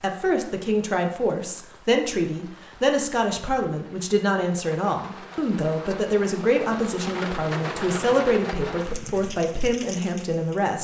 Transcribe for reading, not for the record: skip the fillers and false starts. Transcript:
At first the king tried force, then treaty, then a Scottish Parliament, which did not answer at all. Though, but that there was a great opposition in the Parliament to a celebrated paper put forth by Pym and Hampden and the rest,